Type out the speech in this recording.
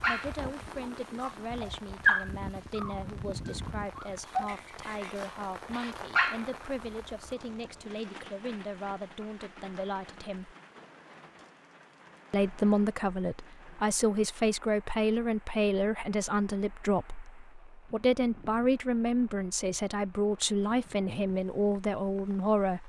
My bitter old friend did not relish meeting a man at dinner who was described as half tiger, half monkey, and the privilege of sitting next to Lady Clorinda rather daunted than delighted him. I laid them on the coverlet. I saw his face grow paler and paler, and his underlip drop. What dead and buried remembrances had I brought to life in him in all their old horror?